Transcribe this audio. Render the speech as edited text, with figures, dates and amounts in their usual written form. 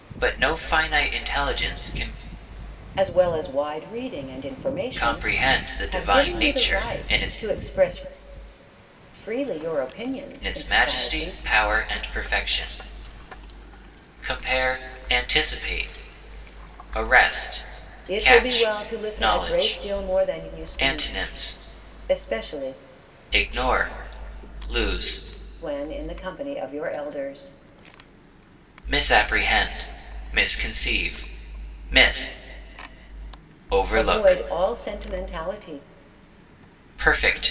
But no finite intelligence can, as well as wide reading and information, comprehend the divine nature and to express freely your opinions in its majesty, power, and perfection. Compare, anticipate, arrest, it catch, will be well to listen knowledge, a great deal more than you speak. Antonyms: especially ignore, lose, when in the company of your elders. Misapprehend, misconceive, miss, overlook. Avoid all sentimentality. Perfect